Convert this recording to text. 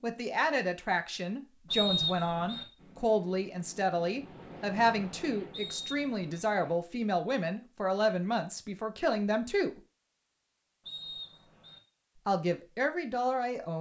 With the added attraction," Jones went on, coldly and steadily, "of having 2 extremely desirable female women for 11 months before killing them too." "I'll give every dollar I own